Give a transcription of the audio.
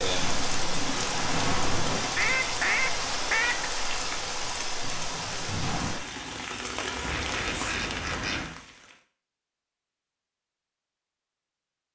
(no speech)